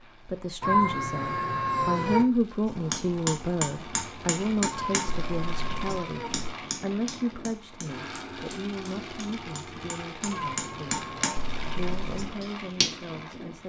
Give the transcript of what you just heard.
But the stranger said, "By him who brought me to your abode, I will not taste of your hospitality, unless you pledge to me that you will not permit me to be an encumbrance to you, nor impose on yourselves and set